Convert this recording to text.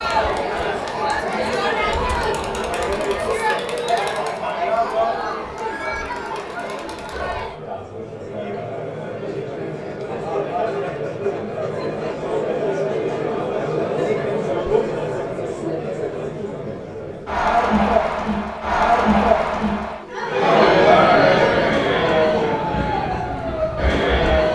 (no speech)